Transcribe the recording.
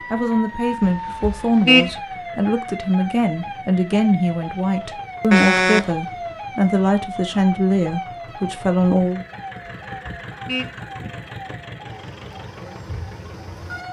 I was on the pavement before Thorn was, and looked at him again, and again he went white, altogether, and the light of the chandelier, which fell on all.